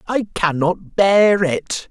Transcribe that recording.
I cannot bear it.